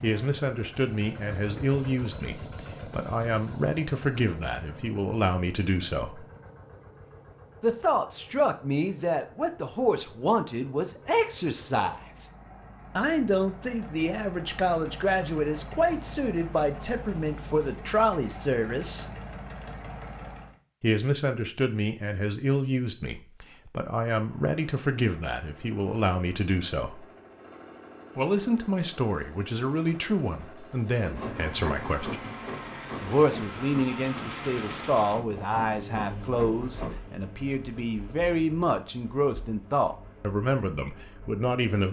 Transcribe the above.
He has misunderstood me and has ill-used me, but I am ready to forgive that if he will allow me to do so. The thought struck me that what the horse wanted was exercise. I don't think the average college graduate is quite suited by temperament for the trolley service. He has misunderstood me and has ill-used me, but I am ready to forgive that if he will allow me to do so. Well, listen to my story, which is a really true one, and then answer my question. The horse was leaning against the stable stall with eyes half closed and appeared to be very much engrossed in thought. I remembered them, would not even have